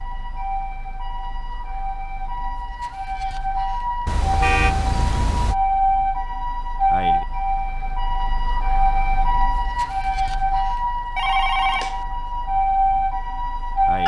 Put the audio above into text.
(no speech)